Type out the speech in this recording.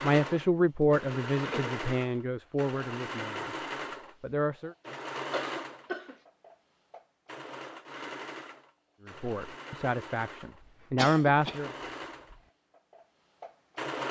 My official report of the visit to Japan goes forward in this manner, but there are certain report satisfaction. And our ambassador